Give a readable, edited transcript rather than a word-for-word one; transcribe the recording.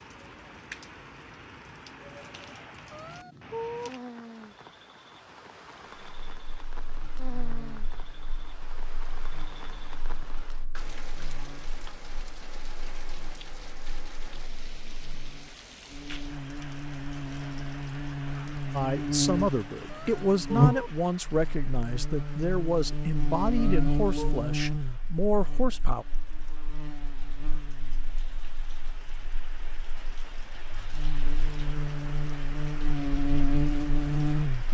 By some other bird. It was not at once recognized that there was embodied in horseflesh more horsepower.